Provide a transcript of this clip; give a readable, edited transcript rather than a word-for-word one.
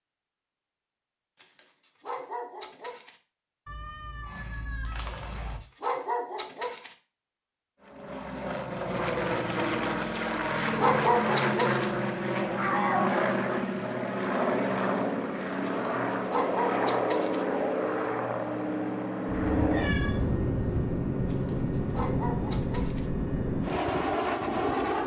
(no speech)